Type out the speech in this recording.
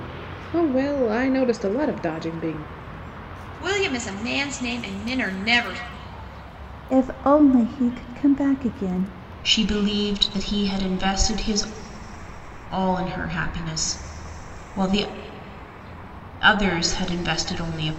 Oh, well, I noticed a lot of dodging being... William is a man's name and men are never... If only he could come back again. She believed that he had invested his all in her happiness, while the others had invested only a